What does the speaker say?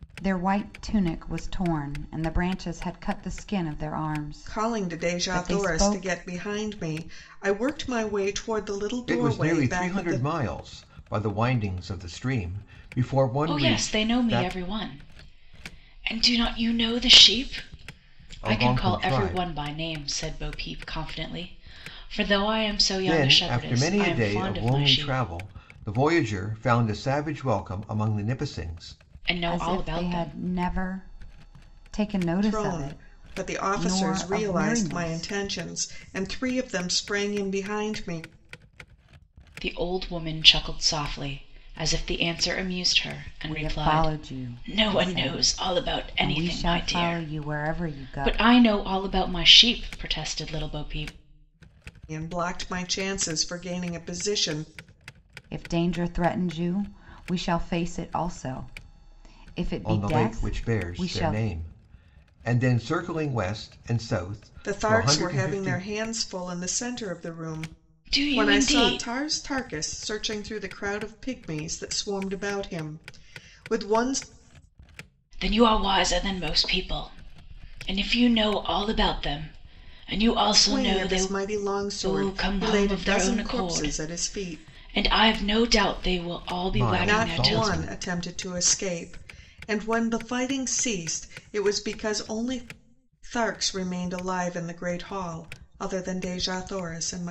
Their white tunic was torn, and the branches had cut the skin of their arms. Calling to Dejah Thoris to get behind me, I worked my way toward the little doorway. It was nearly 300 miles by the windings of the stream before one reached... Oh yes, they know me, everyone. And do not you know the sheep? I can call everyone by name, said Bo Peep confidently. For though I am so young a shepherdess, after many a day of lonely travel, the voyager found a savage welcome among the Nipissings. And know all about them. Had never taken notice of it. But the officers realized my intentions, and 3 of them sprang in behind me. The old woman chuckled softly, as if the answer amused her, and replied, "We have followed you. No one knows all about anything, my dear. We shall follow you wherever you go." "But I know all about my sheep," protested little Bo Peep. And blocked my chances for gaining a position. "If danger threatens you, we shall face it also. If it be on the death, lake which bears their name." And then circling west and south, the Tharks were having their hands full in the center of the room. "Do you indeed?" I saw Tars Tarkas searching through the crowd of pygmies that swarmed about him, with one... "Then you are wiser than most people. And if you know all about them, and you also know they mighty longsword will come home of their own accord, at his feet. And I have no doubt they will all be wagging their tails." Not one attempted to escape. And when the fighting ceased, it was because only Tharks remained alive in the great hall, other than Dejah Thoris and